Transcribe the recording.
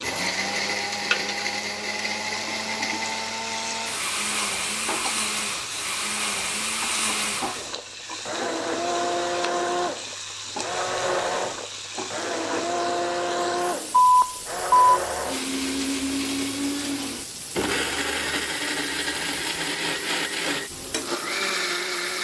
(no speech)